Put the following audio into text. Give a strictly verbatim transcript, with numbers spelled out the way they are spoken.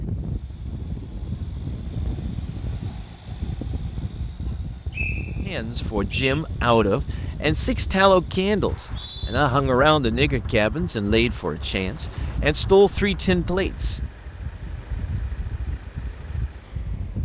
For Jim out of, and six tallow candles. And I hung around the nigger cabins and laid for a chance, and stole three tin plates.